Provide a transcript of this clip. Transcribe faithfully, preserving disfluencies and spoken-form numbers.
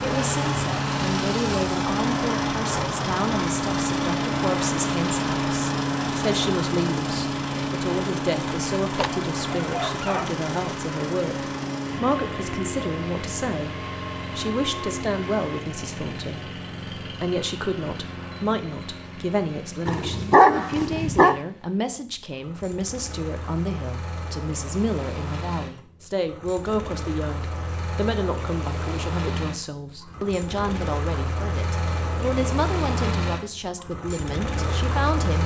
It was sunset, and Liddy laid an armful of parcels down on the steps of Doctor Forbes's hen's house. Said she must leave us, but all his death was so affected her spirit she can't give her heart to her work. Margaret was considering what to say. She wished to stand well with Missus Thornton, and yet she could not, might not, give any explanation. A few days later, a message came from Missus Stewart on the hill to Missus Miller in the valley. Stay, we'll go across the yard. The men are not come back, and we shall have it to ourselves. William John had already heard it, but when his mother went in to rub his chest with liniment, she found him